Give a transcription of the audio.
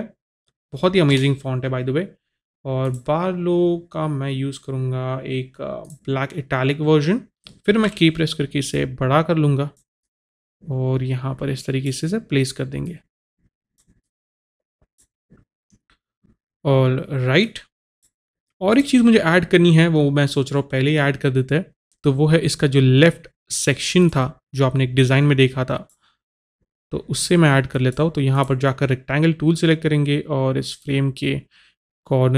बहुत ही amazing font है by the way. और बार्लो का मैं यूज़ करूँगा एक ब्लैक इटैलिक वर्जन। फिर मैं की प्रेस करके इसे बड़ा कर लूँगा और यहाँ पर इस तरीके से प्लेस कर देंगे। और राइट, और एक चीज़ मुझे ऐड करनी है, वो मैं सोच रहा हूँ पहले ही ऐड कर देते हैं, तो वो है इसका जो लेफ़्ट सेक्शन था जो आपने एक डिज़ाइन में देखा था, तो उससे मैं ऐड कर लेता हूँ। तो यहाँ पर जाकर रेक्टेंगल टूल सेलेक्ट करेंगे और इस फ्रेम के कॉर्नर